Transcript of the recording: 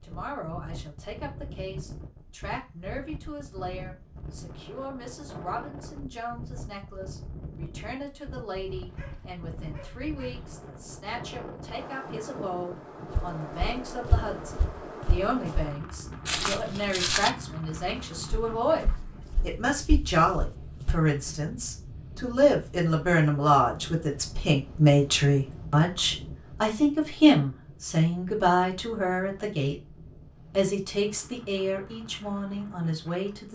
To-morrow I shall take up the case, track Nervy to his lair, secure Mrs. Robinson Jones's necklace, return it to the lady, and within 3 weeks the Snatcher will take up his abode on the banks of the Hudson, the only banks the ordinary cracksman is anxious to avoid. It must be jolly, for instance, to live in Laburnum Lodge with its pink May tree. I think of him saying good-bye to her at the gate, as he takes the air each morning on his way to the